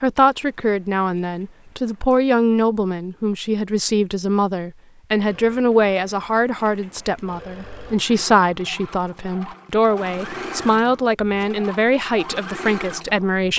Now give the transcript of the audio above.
Her thoughts recurred now and then to the poor young nobleman whom she had received as a mother, and had driven away as a hard-hearted stepmother, and she sighed as she thought of him. The doorway smiled like a man in the very height of the frankest admiration.